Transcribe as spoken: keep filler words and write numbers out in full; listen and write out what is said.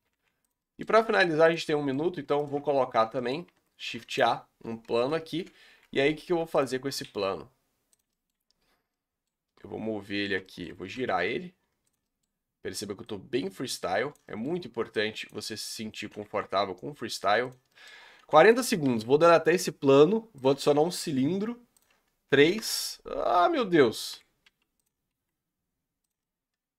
E para finalizar, a gente tem um minuto, então vou colocar também, Shift A, um plano aqui. E aí, o que, que eu vou fazer com esse plano? Eu vou mover ele aqui, vou girar ele. Perceba que eu estou bem freestyle. É muito importante você se sentir confortável com freestyle. quarenta segundos, vou deletar esse plano, vou adicionar um cilindro. três. Ah, meu Deus.